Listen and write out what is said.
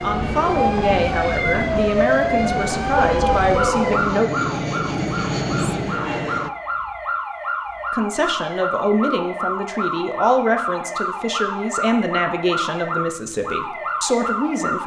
On the following day, however, the Americans were surprised by receiving no concession of omitting from the treaty all reference to the fisheries and the navigation of the Mississippi. Sort of reason